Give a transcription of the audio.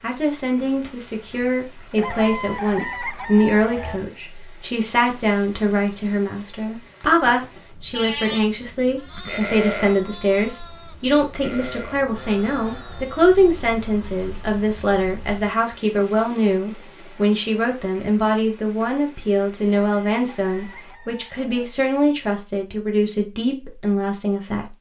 After ascending to secure a place at once in the early coach, she sat down to write to her master. "Papa," she whispered anxiously as they descended the stairs, "you don't think Mr. Clare will say no?" The closing sentences of this letter, as the housekeeper well knew when she wrote them, embodied the one appeal to Noel Vanstone which could be certainly trusted to produce a deep and lasting effect.